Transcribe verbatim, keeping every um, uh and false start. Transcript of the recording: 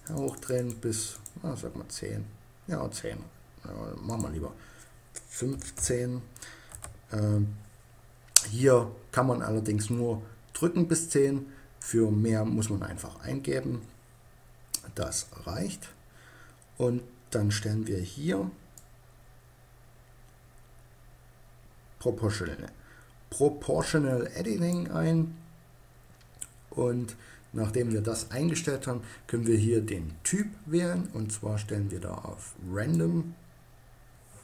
hochdrehen bis, na, sag mal zehn. Ja, zehn. Ja, machen wir lieber fünfzehn. Ähm, hier kann man allerdings nur drücken bis zehn. Für mehr muss man einfach eingeben. Das reicht. Und dann stellen wir hier Proportional, Proportional Editing ein. Und nachdem wir das eingestellt haben, können wir hier den Typ wählen. Und zwar stellen wir da auf Random.